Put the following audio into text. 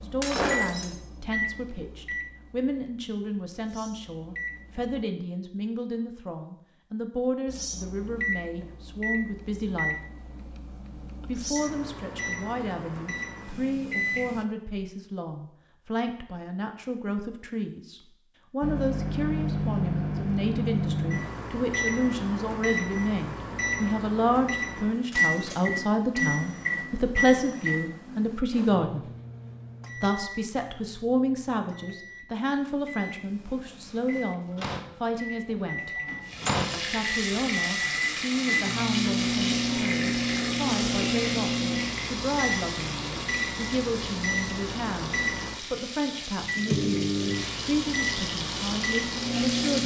Stores were landed, tents were pitched, women and children were sent on shore, feathered Indians mingled in the throng, and the borders of the River of May swarmed with busy life. Before them stretched a wide avenue, 300 or 400 paces long, flanked by a natural growth of trees, one of those curious monuments of native industry to which allusion has already been made. We have a large furnished house outside the town, with a pleasant view and a pretty garden. Thus beset with swarming savages, the handful of Frenchmen pushed slowly onward, fighting as they went. Chateaubriand, keen as the hound on the scent of prey, tried by Jane Austen to bribe Luggins, to give Ocean into his hands, but the French captain refused, treated his prisoners kindly, and assured